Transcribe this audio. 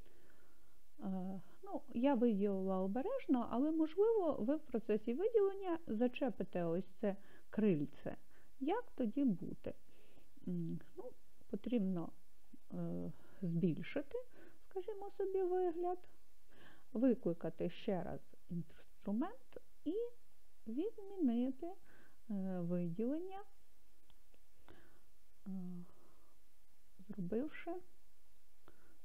Ну, я виділила обережно, але, можливо, ви в процесі виділення зачепите ось це крильце. Як тоді бути? Ну, потрібно збільшити, скажімо собі, вигляд, викликати ще раз інструмент і відмінити виділення, зробивши